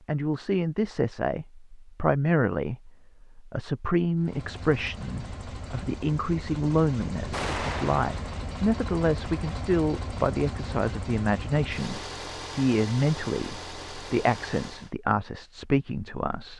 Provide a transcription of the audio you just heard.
And you will see in this essay, primarily, a supreme expression of the increasing loneliness of life. Nevertheless, we can still, by the exercise of the imagination, hear mentally the accents of the artist speaking to us.